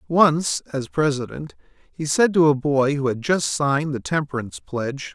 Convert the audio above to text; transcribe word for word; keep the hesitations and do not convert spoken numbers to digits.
Once, as president, he said to a boy who had just signed the Temperance Pledge,